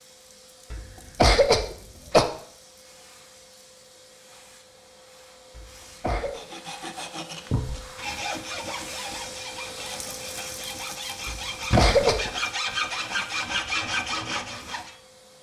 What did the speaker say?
(no speech)